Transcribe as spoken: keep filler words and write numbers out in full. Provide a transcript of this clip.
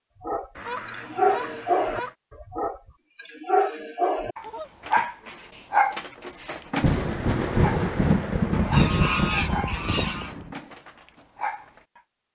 (no speech)